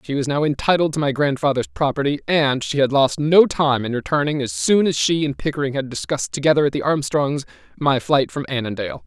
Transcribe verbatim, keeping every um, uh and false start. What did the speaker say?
She was now entitled to my grandfather's property, and she had lost no time in returning as soon as she and Pickering had discussed together at the Armstrongs my flight from Annandale.